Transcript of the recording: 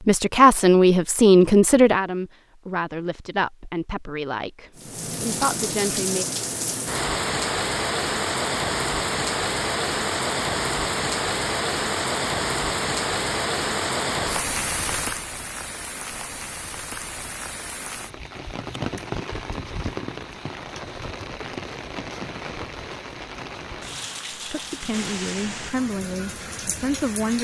Mr. Casson, we have seen, considered Adam rather lifted up and peppery-like. He thought the gentry may... Took Mackenzie really, tremblingly, a sense of wonder